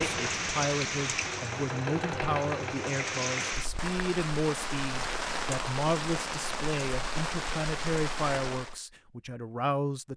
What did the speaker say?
It's piloted with motive power of the air cars, the speed and more speed, that marvelous display of interplanetary fireworks which had aroused the